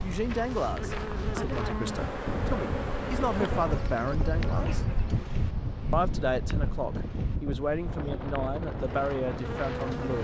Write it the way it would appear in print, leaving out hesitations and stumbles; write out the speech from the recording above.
Eugene Danglars, said Monte Cristo. Tell me, is not her father Baron Danglars? Arrived today at 10 o'clock. He was waiting for me at 9 at the Barrière de Fontainebleau.